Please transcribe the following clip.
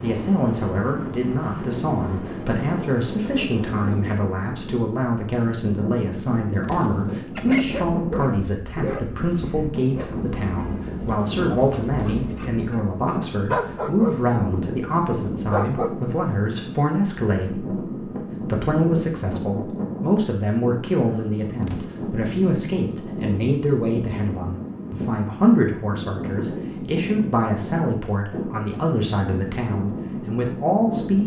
The assailants, however, did not disarm, but after sufficient time had elapsed to allow the garrison to lay aside their armour, 2 strong parties attacked the principal gates of the town, while Sir Walter Manny and the Earl of Oxford moved round to the opposite side with ladders for an escalade. The plan was successful. Most of them were killed in the attempt, but a few escaped and made their way to Hennebon. 500 horse archers issued by a sally port on the other side of the town, and with all speed